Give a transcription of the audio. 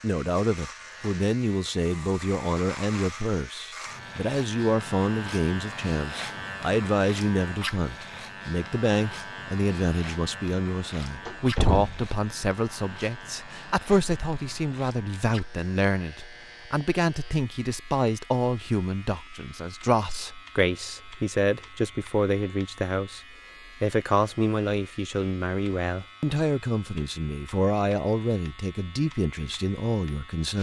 No doubt of it, for then you will save both your honor and your purse. But as you are fond of games of chance, I advise you never to punt. Make the bank, and the advantage must be on your side. We talked upon several subjects. At first I thought he seemed rather devout and learned, and began to think he despised all human doctrines as dross. "Grace," he said, just before they had reached the house, "if it costs me my life, you shall marry well." Entire confidence in me, for I already take a deep interest in all your concerns.